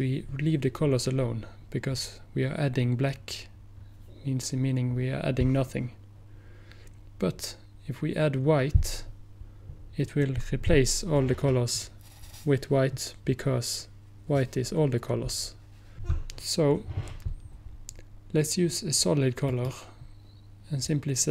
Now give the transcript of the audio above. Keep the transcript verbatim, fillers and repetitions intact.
We leave the colors alone because we are adding black, means meaning we are adding nothing. But if we add white, it will replace all the colors with white because white is all the colors. So let's use a solid color and simply say